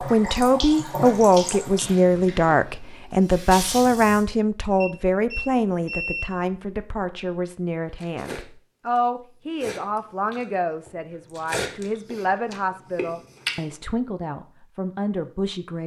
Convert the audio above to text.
When Toby awoke, it was nearly dark, and the bustle around him told very plainly that the time for departure was near at hand. "Oh, he is off long ago," said his wife, "to his beloved hospital." Eyes twinkled out from under bushy gray